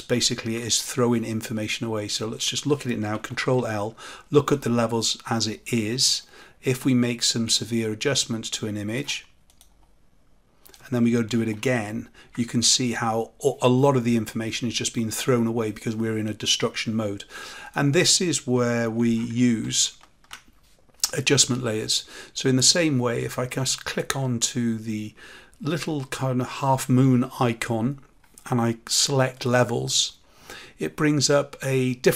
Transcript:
basically it is throwing information away. So let's just look at it now. Control L, look at the levels as it is. If we make some severe adjustments to an image, and then we go to do it again, you can see how a lot of the information is just being thrown away because we're in a destruction mode. And this is where we use adjustment layers. So in the same way, if I just click onto the little kind of half moon icon and I select levels, it brings up a different